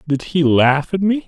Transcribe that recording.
Did he laugh at me?